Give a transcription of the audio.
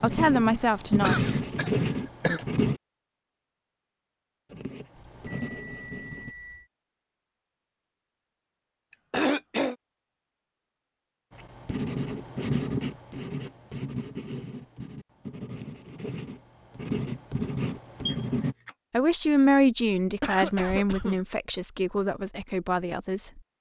I'll tell them myself tonight. I wish you a Merry June, declared Miriam with an infectious giggle that was echoed by the others.